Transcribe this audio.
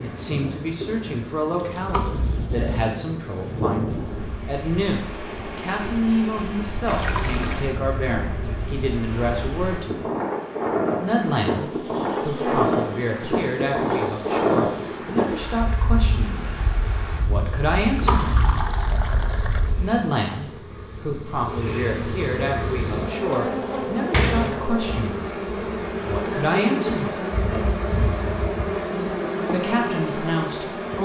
It seemed to be searching for a locality that it had some trouble finding. At noon, Captain Nemo himself came to take our bearings. He didn't address a word to me. Ned Land, who promptly reappeared after we hooked shore, never stopped questioning me. What could I answer him? Ned Land, who promptly reappeared after we hooked shore, never stopped questioning me. What could I answer him? The captain pronounced